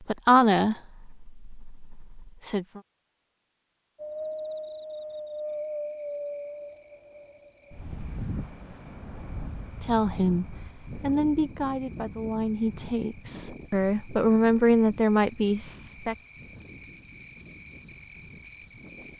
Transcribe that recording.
But Anna said tell him, and then be guided by the line he takes. But remembering that there might be